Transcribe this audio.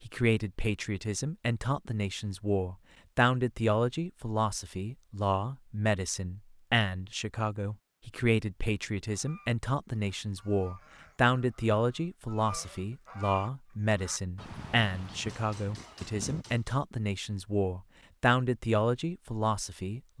He created patriotism and taught the nation's war, founded theology, philosophy, law, medicine, and Chicago. He created patriotism and taught the nation's war, founded theology, philosophy, law, medicine, and Chicago. And taught the nation's war, founded theology, philosophy,